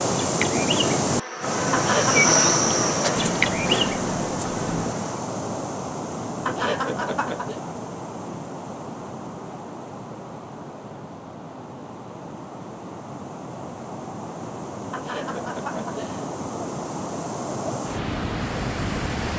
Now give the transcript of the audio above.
(no speech)